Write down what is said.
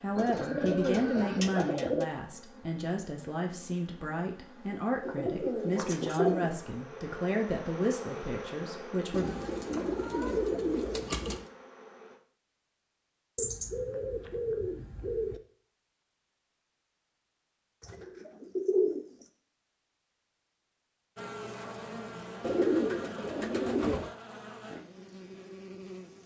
However, he began to make money at last, and just as life seemed bright, an art critic, Mr. John Ruskin, declared that the Whistler pictures, which were